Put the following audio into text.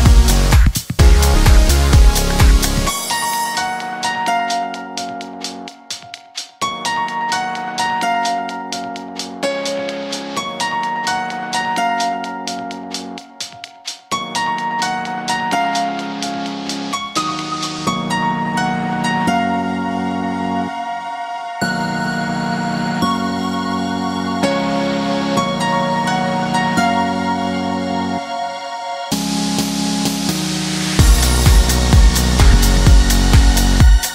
(no speech)